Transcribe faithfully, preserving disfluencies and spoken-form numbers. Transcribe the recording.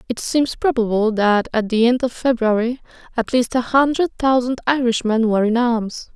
It seems probable that at the end of February, at least one hundred thousand Irishmen were in arms.